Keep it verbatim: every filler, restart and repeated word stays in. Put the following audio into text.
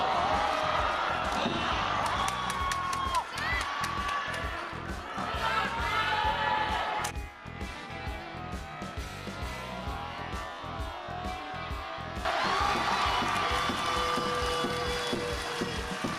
(no speech)